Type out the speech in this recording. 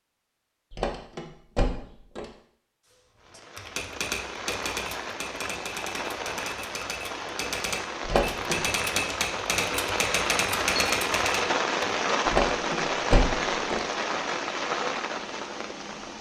(no speech)